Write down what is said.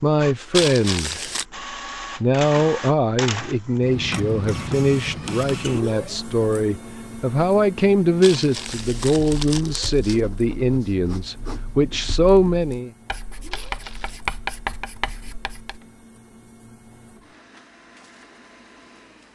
My friend, now I, Ignacio, have finished writing that story of how I came to visit the golden city of the Indians, which so many...